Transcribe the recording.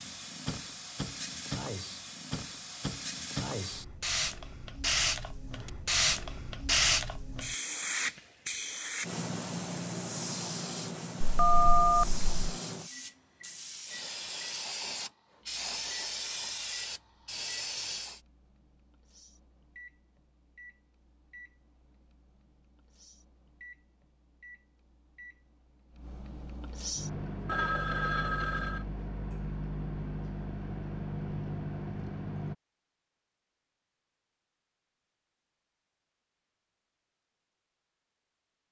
Nice. Nice.